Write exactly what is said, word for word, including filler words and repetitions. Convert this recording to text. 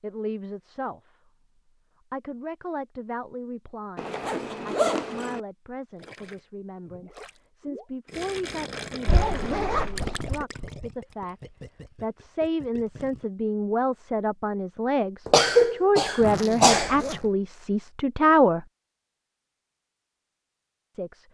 it leaves itself. I could recollect devoutly replying. I could smile at present for this remembrance, since before we got seated, I was struck with the fact that, save in the sense of being well set up on his legs, George Grevner had actually ceased to tower. Six.